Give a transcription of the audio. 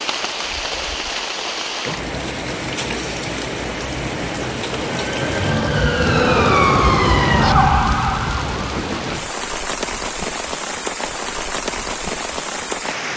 (no speech)